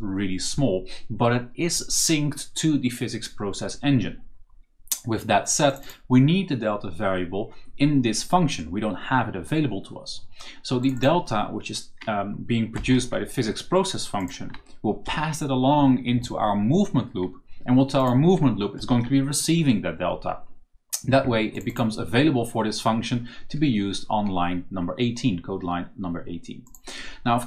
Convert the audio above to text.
really small, but it is synced to the physics process engine. With that said, we need the delta variable in this function. We don't have it available to us. So the delta, which is being produced by the physics process function, will pass it along into our movement loop, and we'll tell our movement loop it's going to be receiving that delta. That way it becomes available for this function to be used on line number 18, code line number 18. Now,